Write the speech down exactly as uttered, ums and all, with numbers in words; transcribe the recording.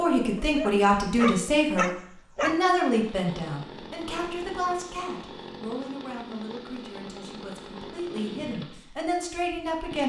Before he could think what he ought to do to save her, another leaf bent down and captured the glass cat, rolling around the little creature until she was completely hidden, and then straightened up again